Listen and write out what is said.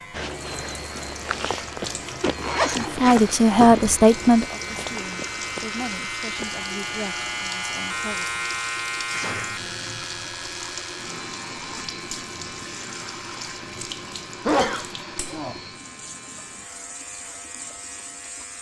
Friday to heard a statement of the student with many expressions of regret for his own policy.